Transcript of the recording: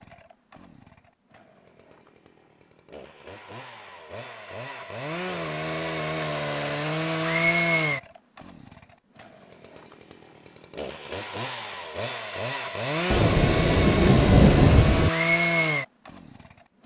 (no speech)